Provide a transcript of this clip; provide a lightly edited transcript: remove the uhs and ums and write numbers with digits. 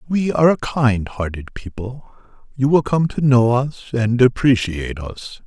We are a kind-hearted people. You will come to know us and appreciate us.